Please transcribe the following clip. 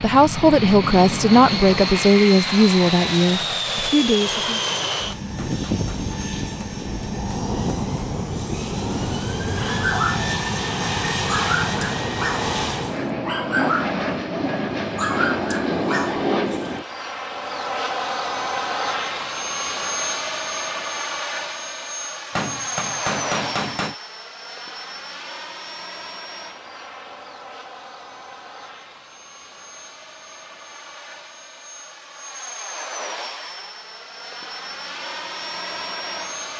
The household at Hillcrest did not break up as early as usual that year. A few days before...